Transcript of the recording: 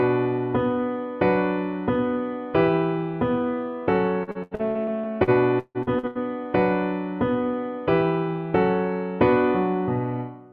(no speech)